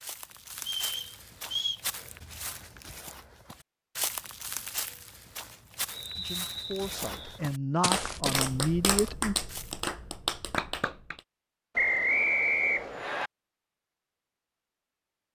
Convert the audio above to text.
Foresight and not on immediate.